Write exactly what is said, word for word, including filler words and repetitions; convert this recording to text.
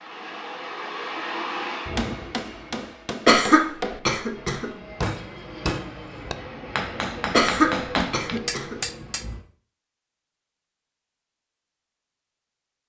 (no speech)